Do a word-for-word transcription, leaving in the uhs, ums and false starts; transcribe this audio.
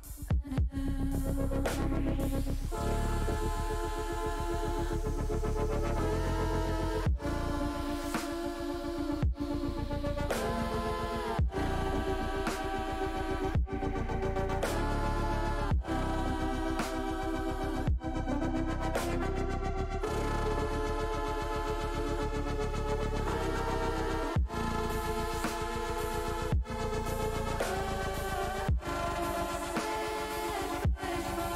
(no speech)